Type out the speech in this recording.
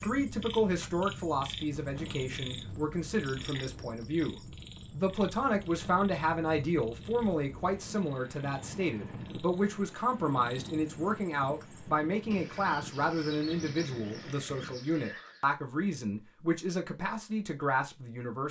3 typical historic philosophies of education were considered from this point of view. The Platonic was found to have an ideal formally quite similar to that stated, but which was compromised in its working out by making a class rather than an individual the social unit. Lack of reason, which is a capacity to grasp the universal.